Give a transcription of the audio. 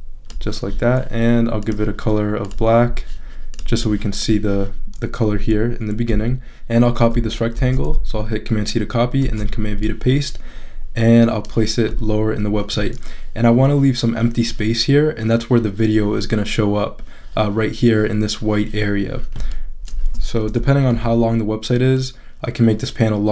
just like that, and I'll give it a color of black just so we can see the color here in the beginning. And I'll copy this rectangle, so I'll hit Command C to copy and then Command V to paste, and I'll place it lower in the website. And I want to leave some empty space here, and that's where the video is going to show up, right here in this white area. So depending on how long the website is, I can make this panel